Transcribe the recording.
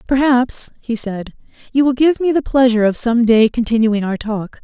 "Perhaps," he said, "you will give me the pleasure of some day continuing our talk.